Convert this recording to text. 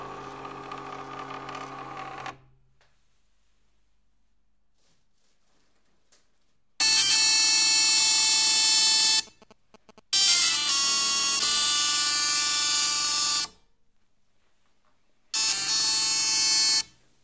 (no speech)